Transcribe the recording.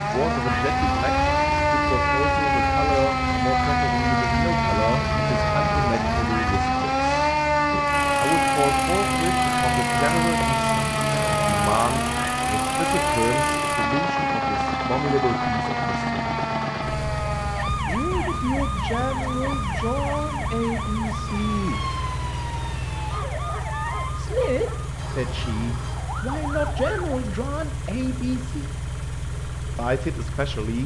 Water reflecting back it was also the color more comfortable with no color and is unconventionally viscous. I would call forthwith from the general demand in explicit terms a solution of this formidable piece of mystery. Dear General John ABC. Smith, said she, why not General John ABC? I said especially